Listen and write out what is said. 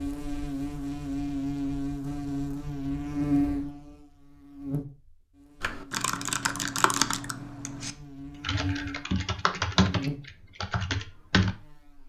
(no speech)